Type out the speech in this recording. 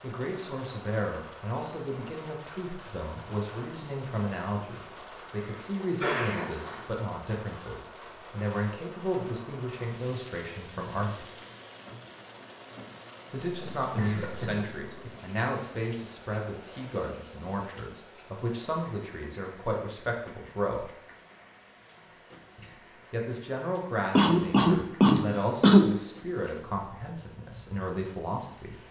The great source of error, and also the beginning of truth to them, was reasoning from analogy. They could see resemblances, but not differences, and they were incapable of distinguishing illustration from art. The ditch has not been used for centuries, and now its base is spread with tea gardens and orchards, of which some of the trees are of quite respectable growth. Yet this general grass of nature led also to a spirit of comprehensiveness in early philosophy,